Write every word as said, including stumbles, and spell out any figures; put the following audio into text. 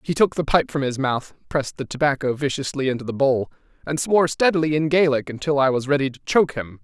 He took the pipe from his mouth, pressed the tobacco viciously into the bowl, and swore steadily in Gaelic until I was ready to choke him.